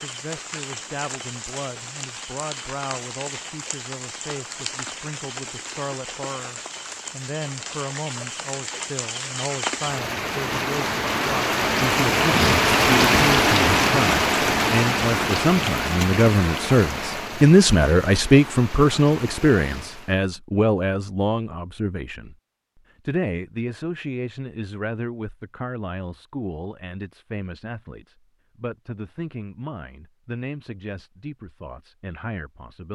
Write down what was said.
His vesture was dabbled in blood, and his broad brow with all the features of a face was besprinkled with the scarlet horror. And then, for a moment, all is still, and all is silent, save the voice of the clock. And was for some time in the government service. In this matter, I speak from personal experience, as well as long observation. Today, the association is rather with the Carlisle School and its famous athletes, but to the thinking mind, the name suggests deeper thoughts and higher possibilities.